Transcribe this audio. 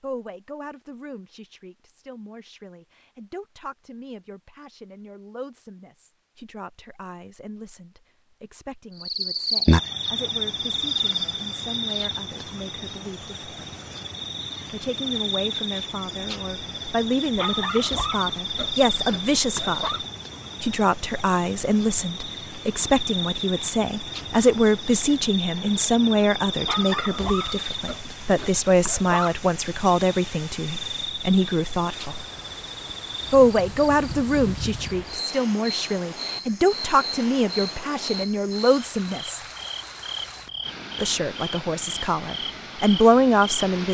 "Go away, go out of the room," she shrieked, still more shrilly, "and don't talk to me of your passion and your loathsomeness." She dropped her eyes and listened, expecting what he would say, as it were beseeching him in some way or other to make her believe differently. By taking them away from their father, or by leaving them with a vicious father. Yes, a vicious father. She dropped her eyes and listened, expecting what he would say, as it were beseeching him in some way or other to make her believe differently. But this boyish smile at once recalled everything to him, and he grew thoughtful. "Go away, go out of the room," she shrieked, still more shrilly, "and don't talk to me of your passion and your loathsomeness." The shirt like a horse's collar, and blowing off some invisible